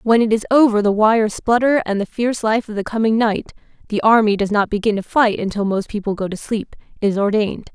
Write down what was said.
When it is over, the wires splutter and the fierce life of the coming night. The army does not begin to fight until most people go to sleep. It is ordained.